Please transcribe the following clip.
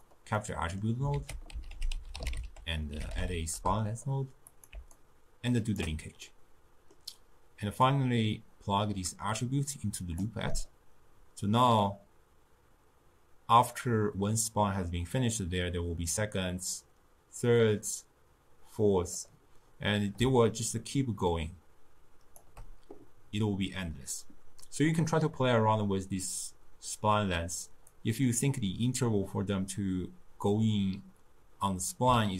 capture attribute node and add a SparkS node and do the linkage. And finally, plug these attributes into the looplet. So now, after one spawn has been finished there will be seconds, thirds, fourths, and they will just keep going. It will be endless. So you can try to play around with this spline length. If you think the interval for them to go in on the spline